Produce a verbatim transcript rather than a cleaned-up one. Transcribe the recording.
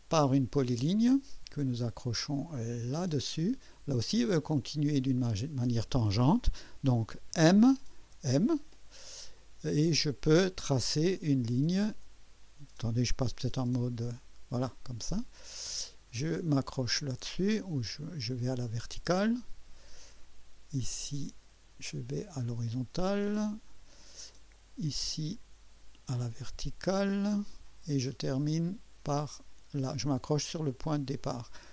par une polyligne que nous accrochons là-dessus. Là aussi, il va continuer d'une manière tangente. Donc M, M, et je peux tracer une ligne. Attendez, je passe peut-être en mode, voilà, comme ça. Je m'accroche là-dessus, ou je, je vais à la verticale. Ici, je vais à l'horizontale. Ici, à la verticale. Et je termine par là. Je m'accroche sur le point de départ.